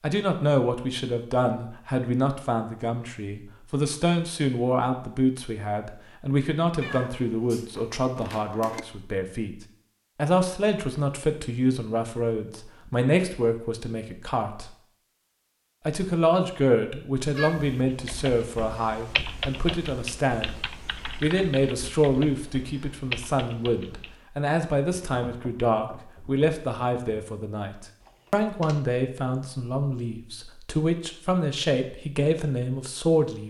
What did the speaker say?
I do not know what we should have done had we not found the gum tree, for the stones soon wore out the boots we had, and we could not have gone through the woods or trod the hard rocks with bare feet. As our sledge was not fit to use on rough roads, my next work was to make a cart. I took a large gourd, which had long been meant to serve for a hive, and put it on a stand. We then made a straw roof to keep it from the sun and wind, and as by this time it grew dark, we left the hive there for the night. Frank one day found some long leaves, to which, from their shape, he gave the name of sword leaf.